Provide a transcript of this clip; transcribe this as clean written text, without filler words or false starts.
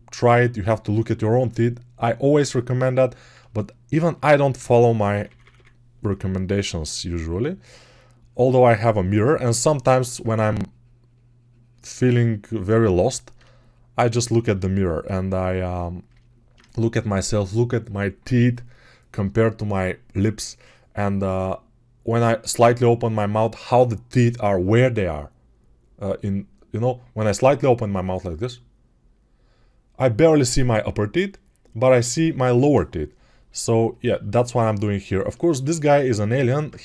try it, you have to look at your own teeth. I always recommend that, but even I don't follow my recommendations usually, although I have a mirror, and sometimes when I'm feeling very lost, I just look at the mirror and I look at myself, look at my teeth compared to my lips, and when I slightly open my mouth, how the teeth are, where they are. You know, when I slightly open my mouth like this, I barely see my upper teeth, but I see my lower teeth. So yeah, that's what I'm doing here. Of course, this guy is an alien.